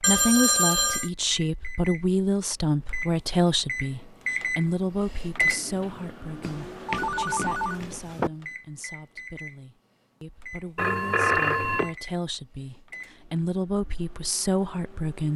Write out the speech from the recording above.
Nothing was left to eat sheep but a wee little stump where a tail should be, and Little Bo Peep was so heartbroken that she sat down beside him and sobbed bitterly. But a wee little stump where a tail should be, and Little Bo Peep was so heartbroken